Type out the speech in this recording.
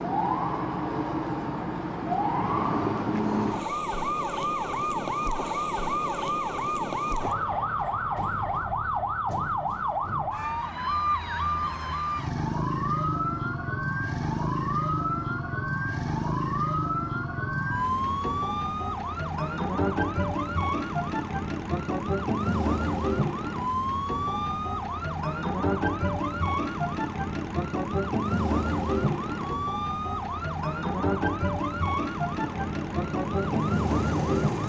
(no speech)